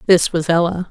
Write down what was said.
This was Ella.